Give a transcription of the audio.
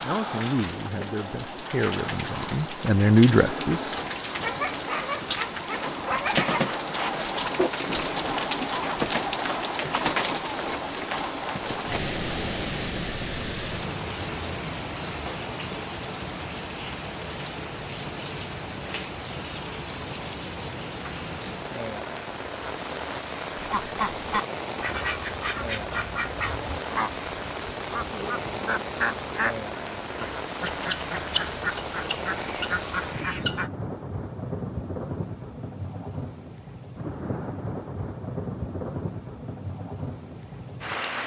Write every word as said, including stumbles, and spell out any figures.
Alice and Lulu had their best hair ribbons on, and their new dresses.